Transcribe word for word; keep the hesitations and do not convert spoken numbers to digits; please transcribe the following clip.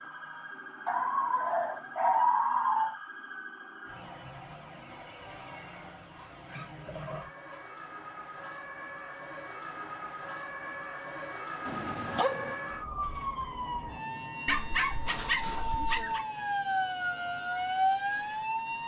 (no speech)